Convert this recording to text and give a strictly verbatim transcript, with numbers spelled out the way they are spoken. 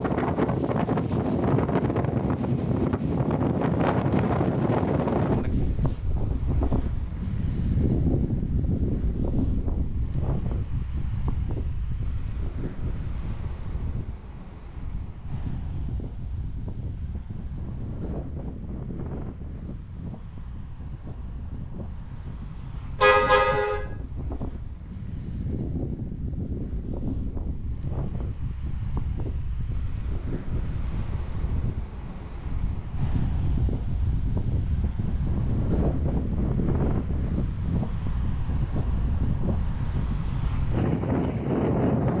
(no speech)